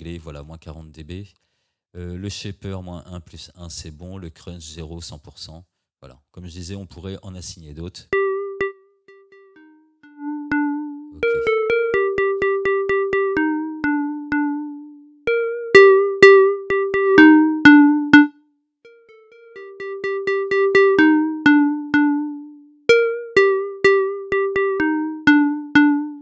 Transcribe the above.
réglé, voilà, moins 40 dB. Le shaper, moins 1 plus 1, c'est bon. Le crunch, 0, 100%. Voilà. Comme je disais, on pourrait en assigner d'autres. Ok.